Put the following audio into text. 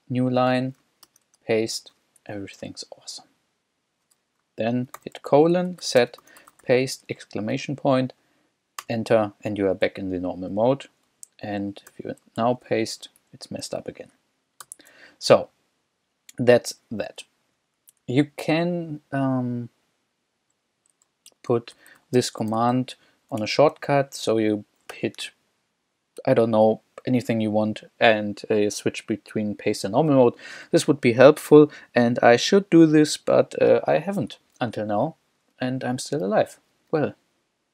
new line, paste, everything's awesome. Then hit colon, set, paste, exclamation point, enter, and you are back in the normal mode. And if you now paste, it's messed up again. So that's that. You can put this command on a shortcut, so you hit, I don't know, anything you want, and switch between paste and normal mode. This would be helpful, and I should do this, but I haven't until now, and I'm still alive. Well,